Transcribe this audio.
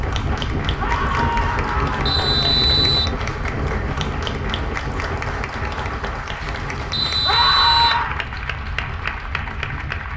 (no speech)